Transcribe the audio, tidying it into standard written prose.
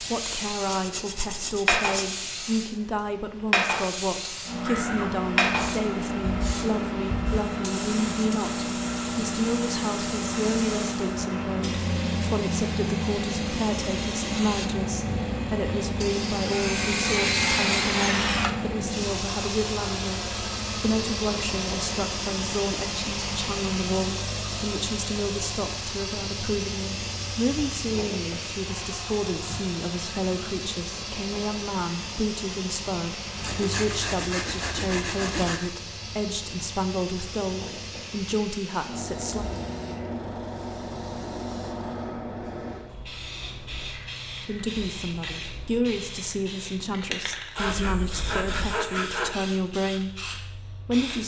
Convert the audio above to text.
What care I for pest or plague? You can die but once, God wot. Kiss me, darling, stay with me, love me, leave me not. Mr. Noble's house was the only residence in Rome, if one accepted the quarters of caretakers and managers, and it was agreed by all who sought to tell the men that Mr. Noble had a good landlord. The note of luxury was struck by his drawn etchings which hung on the wall, in which Mr. Noble stopped to regard approvingly. Moving serenely through this discordant scene of his fellow creatures came a young man, booted and spurred, whose rich doublet of cherry-coloured velvet, edged and spangled with gold, and jaunty hat set slightly. Him to be somebody. Curious to see this enchantress, who has managed so perpetually to turn your brain. When did you